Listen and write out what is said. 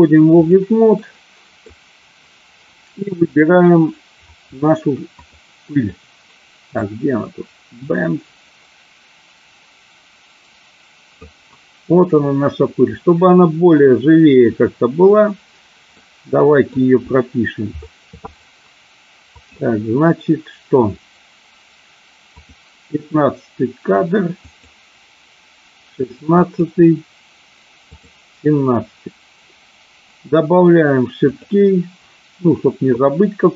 Входим в Object Mode и выбираем нашу пыль. Так, где она тут? Бэм. Вот она, наша пыль. Чтобы она более живее как-то была, давайте ее пропишем. Так, значит, что? 15 кадр, 16, 17. Добавляем Shift-Key, ну, чтобы не забыть, как